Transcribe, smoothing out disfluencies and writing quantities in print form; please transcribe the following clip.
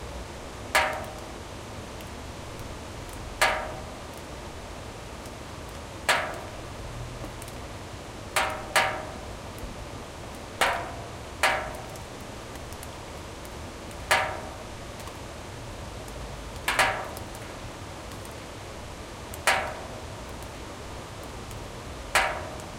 (no speech)